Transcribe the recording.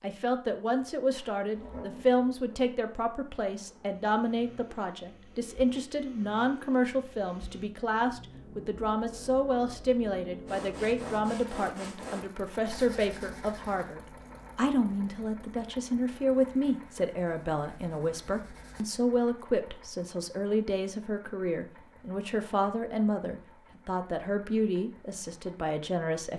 I felt that once it was started, the films would take their proper place and dominate the project. Disinterested, non-commercial films to be classed with the dramas so well stimulated by the great drama department under Professor Baker of Harvard. "I don't mean to let the Duchess interfere with me," said Arabella in a whisper. And so well equipped since those early days of her career, in which her father and mother had thought that her beauty, assisted by a generous